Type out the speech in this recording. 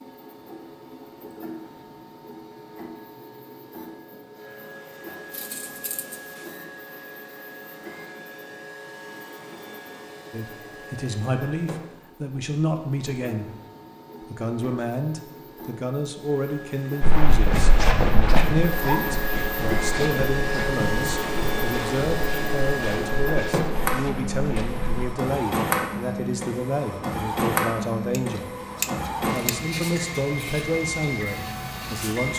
It is my belief that we shall not meet again. The guns were manned, the gunners already kindling fuses, and the clear fleet, while still heading for Columbus, was observed to bear away to the west. You will be telling them that we have delayed, and that it is the delay that will brought about our danger. I was infamous Don Pedro Sangre, as he once